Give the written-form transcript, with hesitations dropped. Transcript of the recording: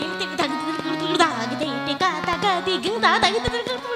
(no speech)